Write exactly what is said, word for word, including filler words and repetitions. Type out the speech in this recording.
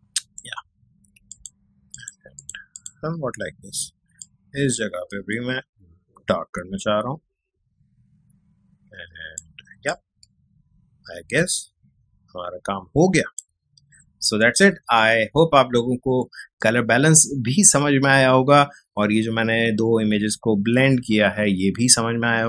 yeah, somewhat like this. इस जगह पे भी मैं डार्क करना चाह रहा हूँ एंड या आई गेस हमारा काम हो गया. So that's it. I hope आप लोगों को कलर बैलेंस भी समझ में आया होगा और ये जो मैंने दो इमेजेस को ब्लेंड किया है ये भी समझ में आया